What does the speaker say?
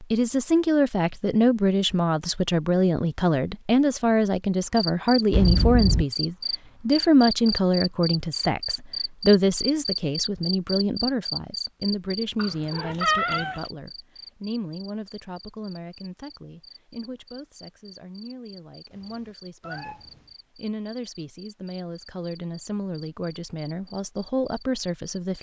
It is a singular fact that no British moths which are brilliantly coloured, and as far as I can discover hardly any foreign species, differ much in colour according to sex, though this is the case with many brilliant butterflies, in the British Museum by Mr. A. Butler, namely one of the tropical American theclae, in which both sexes are nearly alike and wonderfully splendid. In another species, the male is coloured in a similarly gorgeous manner, whilst the whole upper surface of the